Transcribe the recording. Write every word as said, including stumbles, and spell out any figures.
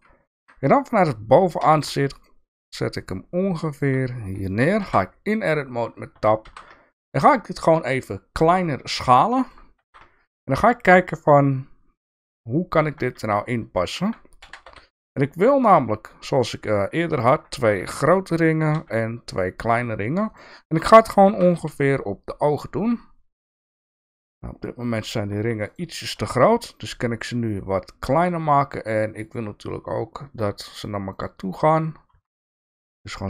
En dan vanuit het bovenanzicht zet ik hem ongeveer hier neer. Ga ik in edit mode met tab. En ga ik dit gewoon even kleiner schalen. En dan ga ik kijken van hoe kan ik dit er nou inpassen. En ik wil namelijk, zoals ik uh, eerder had, twee grote ringen en twee kleine ringen. En ik ga het gewoon ongeveer op de ogen doen. Nou, op dit moment zijn die ringen ietsjes te groot. Dus kan ik ze nu wat kleiner maken. En ik wil natuurlijk ook dat ze naar elkaar toe gaan. Dus gewoon